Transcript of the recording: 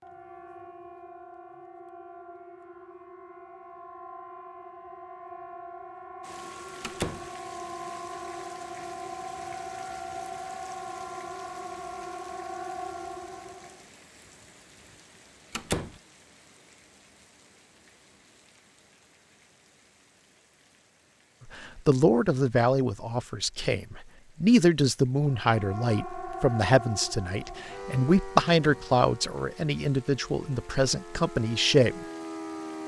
The Lord of the Valley with offers came. Neither does the moon hide her light from the heavens tonight, and weep behind her clouds or any individual in the present company's shame.